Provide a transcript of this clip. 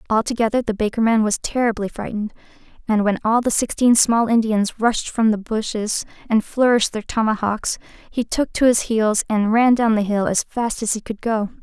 Altogether, the baker man was terribly frightened, and when all the 16 small Indians rushed from the bushes and flourished their tomahawks, he took to his heels and ran down the hill as fast as he could go.